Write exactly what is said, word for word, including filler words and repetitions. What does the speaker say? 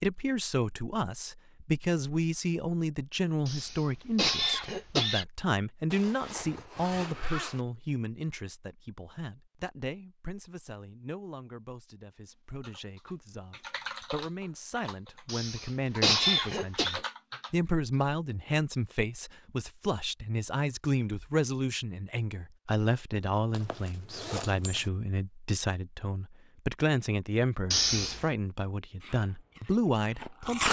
It appears so to us because we see only the general historic interest of that time and do not see all the personal human interest that people had. That day, Prince Vasily no longer boasted of his protege Kutuzov, but remained silent when the commander-in-chief was mentioned. The Emperor's mild and handsome face was flushed and his eyes gleamed with resolution and anger. "I left it all in flames," replied Mashu in a decided tone, but glancing at the Emperor, he was frightened by what he had done. Blue-eyed, plump